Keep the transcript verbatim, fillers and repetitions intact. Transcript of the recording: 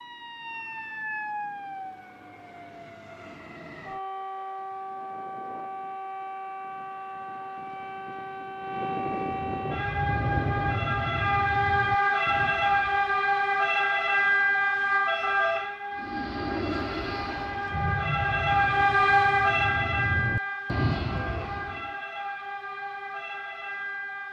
(no speech)